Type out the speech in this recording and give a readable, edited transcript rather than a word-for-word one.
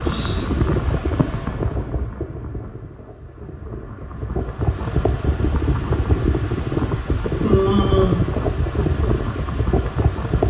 Mm,